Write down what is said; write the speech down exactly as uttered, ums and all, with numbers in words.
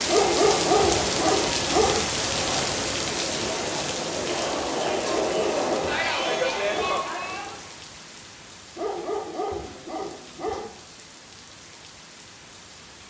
(no speech)